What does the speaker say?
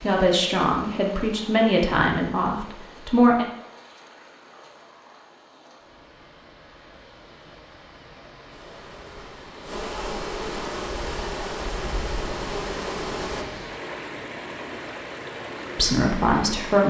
Jabez Strong had preached many a time and oft to more in response to her